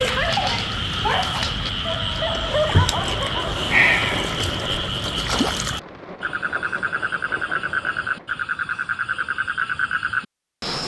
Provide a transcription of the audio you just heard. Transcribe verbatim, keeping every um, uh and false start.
(no speech)